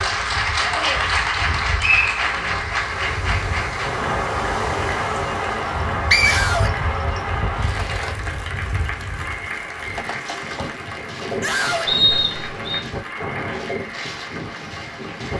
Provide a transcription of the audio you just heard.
(no speech)